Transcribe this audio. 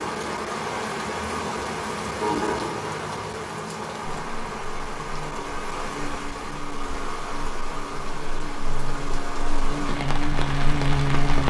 (no speech)